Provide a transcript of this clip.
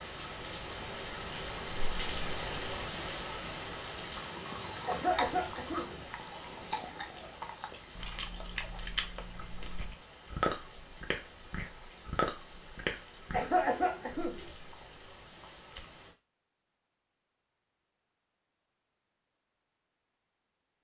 (no speech)